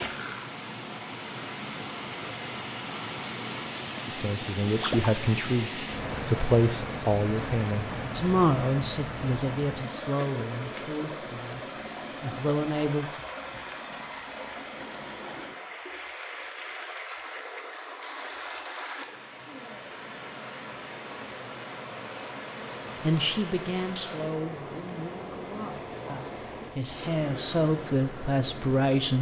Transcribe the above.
Circumstances in which you have contrived to place all your family. Tomorrow Sophia reservierte slowly and carefully, as though unable to. And she began slowly to walk up, his hair soaked with perspiration.